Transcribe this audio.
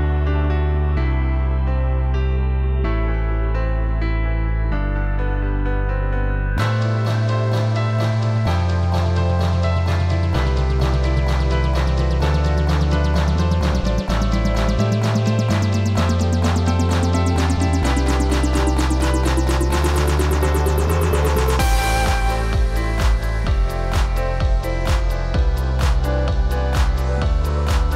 (no speech)